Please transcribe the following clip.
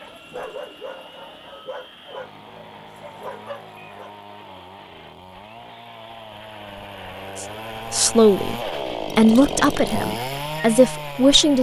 slowly, and looked up at him, as if wishing to